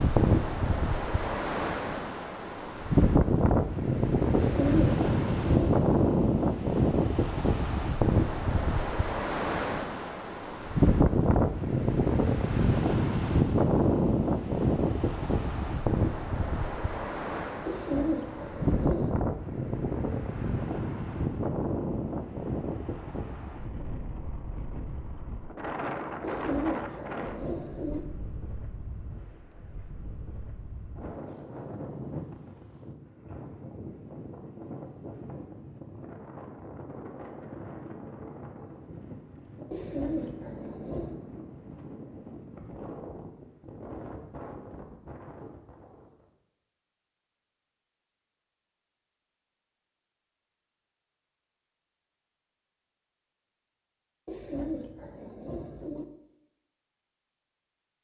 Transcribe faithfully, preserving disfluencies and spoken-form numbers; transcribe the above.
(no speech)